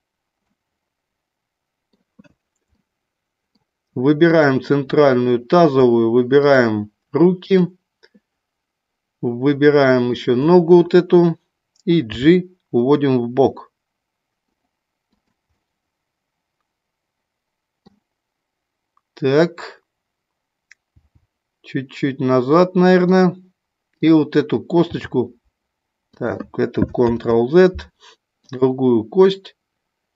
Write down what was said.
Выбираем центральную тазовую, выбираем руки, выбираем еще ногу вот эту и G уводим в бок. Так, чуть-чуть назад, наверное, и вот эту косточку, так, эту Ctrl-Z, другую кость